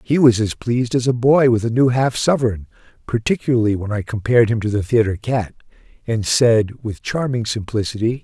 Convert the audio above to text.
He was as pleased as a boy with a new half-sovereign, particularly when I compared him to the theater cat, and said, with charming simplicity,